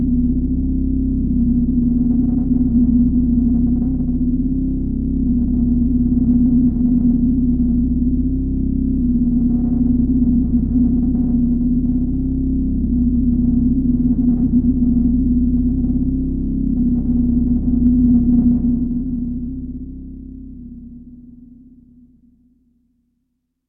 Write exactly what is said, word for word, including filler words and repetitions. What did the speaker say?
(no speech)